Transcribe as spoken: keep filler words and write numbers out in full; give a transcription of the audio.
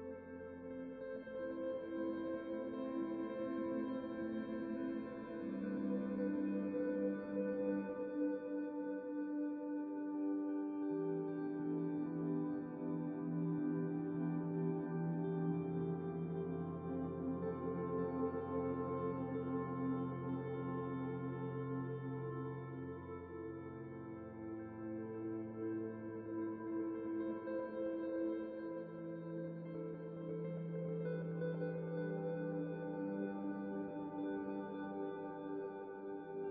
(no speech)